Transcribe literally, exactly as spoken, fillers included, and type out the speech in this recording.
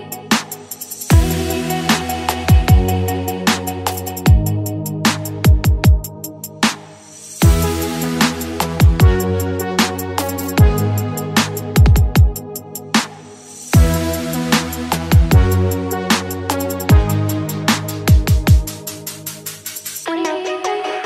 (no speech)